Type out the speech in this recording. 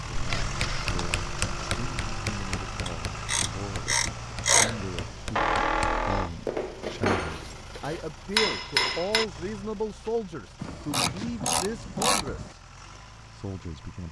I appeal to all reasonable soldiers to leave this fortress. Soldiers began